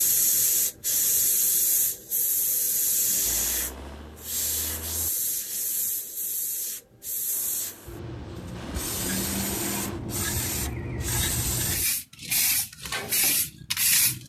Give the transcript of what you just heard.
(no speech)